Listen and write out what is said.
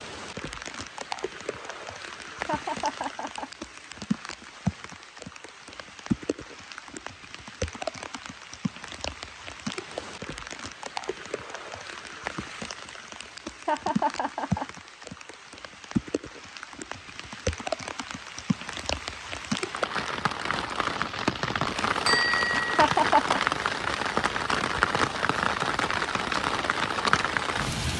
(no speech)